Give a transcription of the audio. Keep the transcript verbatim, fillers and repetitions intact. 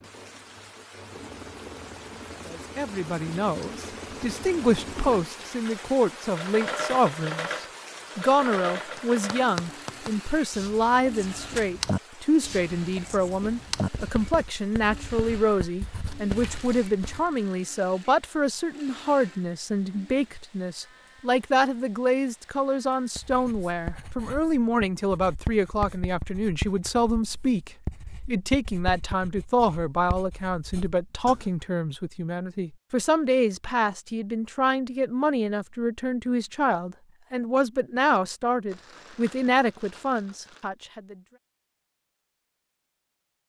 As everybody knows, distinguished posts in the courts of late sovereigns. Goneril was young, in person lithe and straight, too straight indeed for a woman, a complexion naturally rosy, and which would have been charmingly so but for a certain hardness and bakedness, like that of the glazed colors on stoneware. From early morning till about three o'clock in the afternoon she would seldom speak, it taking that time to thaw her, by all accounts, into but talking terms with humanity. For some days past he had been trying to get money enough to return to his child, and was but now started, with inadequate funds. Such had the